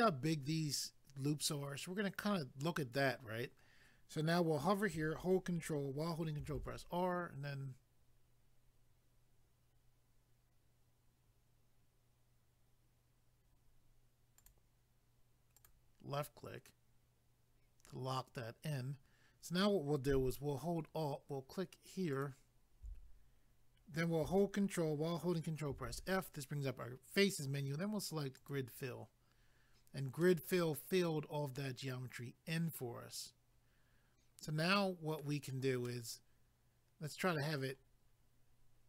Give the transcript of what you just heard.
how big these loops are. So we're going to kind of look at that, right? So now we'll hover here, hold control, while holding control, press R, and then left click to lock that in. So now what we'll do is we'll hold Alt, we'll click here, then we'll hold control, while holding control, press F. This brings up our faces menu, then we'll select grid fill. And grid fill filled all of that geometry in for us. So now what we can do is, let's try to have it